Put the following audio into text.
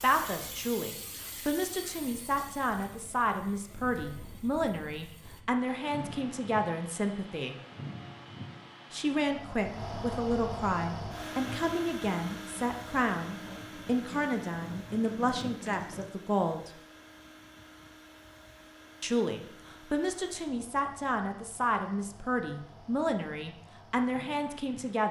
Bathos, truly. But Mr. Toomey sat down at the side of Miss Purdy, millinery, and their hands came together in sympathy. She ran quick, with a little cry, and coming again, sat crowned, incarnadine in the blushing depths of the gold. Truly. But Mr. Toomey sat down at the side of Miss Purdy, millinery, and their hands came together